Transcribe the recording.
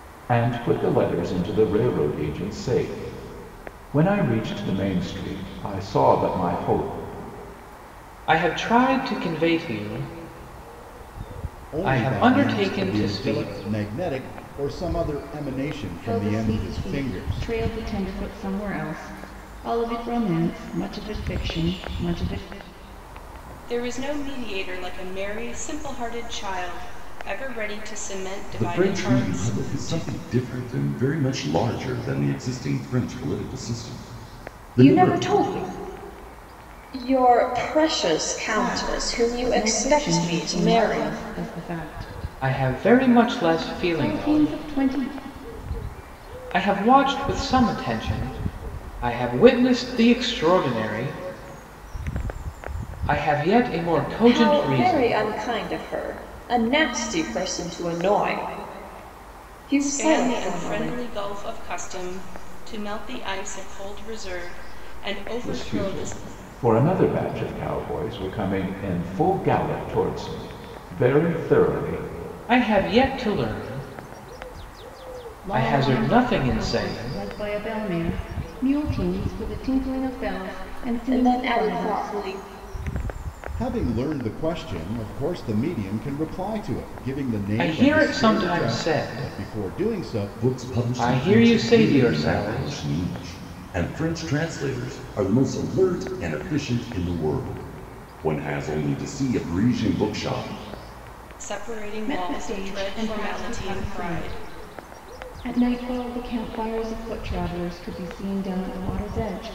and put the letters into the railroad agent's safe. When I reached the main street, I saw that my hope... I have tried to convey to you. I have undertaken to speak. Magnetic or some other emanation from the end of his fingers. Trail the tenderfoot somewhere else. All of it romance, much of it fiction, much of it... There is no mediator like a merry, simple-hearted child, ever ready to cement divided hearts. The French Republic is something different and very much larger than the existing French political system. You never told me. Your precious countess, whom you expect me to marry. I have very much less feeling though. I have watched with some attention. I have witnessed the extraordinary. I have yet a more cogent reason. How very unkind of her. A nasty person to annoy. You span the unfriendly gulf of custom to melt the ice of cold reserve and overthrow this. For another batch of cowboys were coming in full gallop towards me, very thoroughly. I have yet to learn. I hazard nothing in saying. Led by a bellman, mule teams with the tinkling of bells, and then added thoughtfully. Having learned the question, of course the medium can reply to it, giving the name. I hear it sometimes said. Before doing so, books published. I hear you say to yourselves. And French translators are the most alert and efficient in the world. One has only to see a Parisian bookshop. Separating walls of dread formality and pride. At nightfall, the campfires of foot travelers could be seen down at the water's edge,